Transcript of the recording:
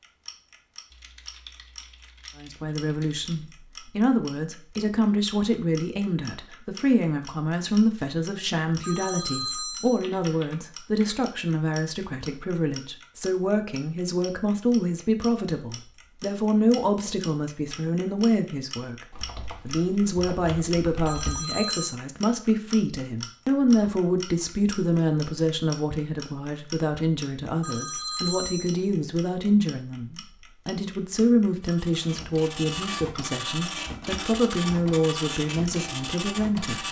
by the revolution. In other words, it accomplished what it really aimed at, the freeing of commerce from the fetters of sham feudality, or in other words, the destruction of aristocratic privilege. So working, his work must always be profitable. Therefore no obstacle must be thrown in the way of his work. The means whereby his labour power can be exercised must be free to him. No one therefore would dispute with a man the possession of what he had acquired without injury to others, and what he could use without injuring them. And it would so remove temptations toward the abuse of possession that probably no laws would be necessary to prevent it.